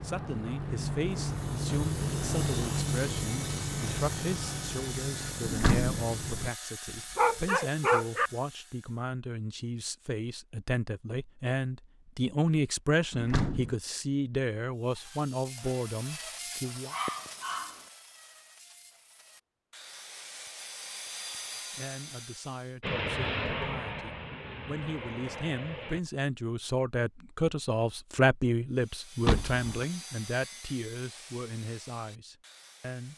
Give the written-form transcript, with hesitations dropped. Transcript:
Suddenly, his face assumed a subtle expression. He shrugged his shoulders with an air of perplexity. Prince Andrew watched the Commander-in-Chief's face attentively, and the only expression he could see there was one of boredom. And a desire to observe propriety. When he released him, Prince Andrew saw that Kutuzov's flappy lips were trembling and that tears were in his eyes. And